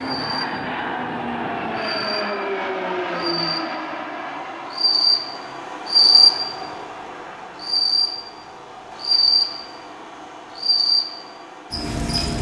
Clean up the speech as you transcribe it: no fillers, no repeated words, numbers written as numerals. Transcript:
(no speech)